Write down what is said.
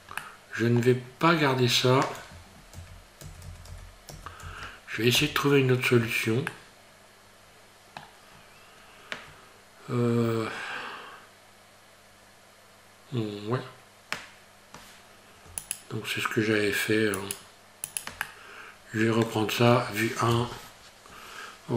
Je ne vais pas garder ça. Je vais essayer de trouver une autre solution. Ouais. Donc c'est ce que j'avais fait. Je vais reprendre ça, vue 1.